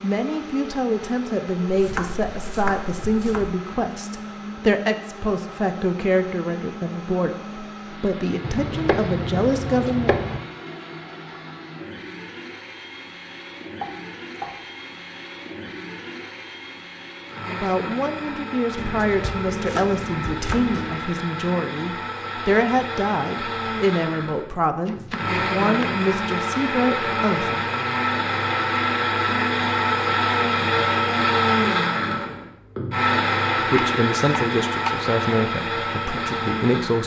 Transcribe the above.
Many futile attempts have been made to set aside the singular bequest. Their ex post facto character rendered them abortive. But the attention of a jealous government about 100 years prior to Mr. Ellison's attainment of his majority, there had died, in a remote province, one Mr. Seabright Ellison. Which in the central districts of South America are practically inexhaustible.